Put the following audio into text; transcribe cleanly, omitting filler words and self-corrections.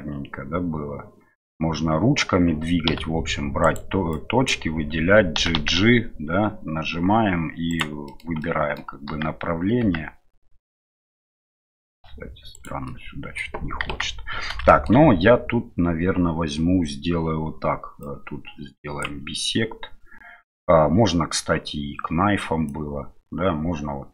Да, было. Можно ручками двигать, в общем, брать точки, выделять GG, да, нажимаем и выбираем как бы направление. Кстати, странно, сюда что-то не хочет. Так, ну я тут, наверное, возьму, сделаю вот так. Тут сделаем bisect. Можно, кстати, и кнайфом было. Да, можно вот